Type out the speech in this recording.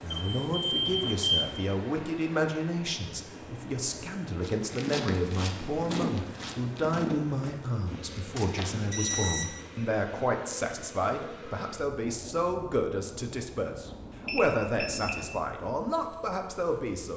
O Lord, forgive you, sir, for your wicked imaginations, and for your scandal against the memory of my poor mother, who died in my arms before Josiah was born. They are quite satisfied. Perhaps they'll be so good as to disperse. Whether they're satisfied or not, perhaps they'll be so